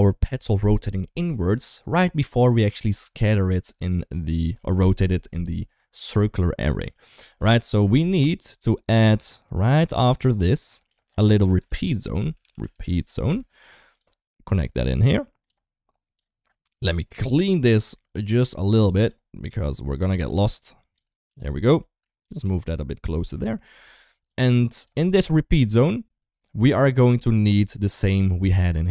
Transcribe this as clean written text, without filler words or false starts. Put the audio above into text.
our petal rotating inwards right before we actually scatter it in the, or rotate it in the circular array, right? So we need to add right after this a little repeat zone, connect that in here. Let me clean this just a little bit because we're gonna get lost. There we go. Just move that a bit closer there. And in this repeat zone, we are going to need the same we had in here.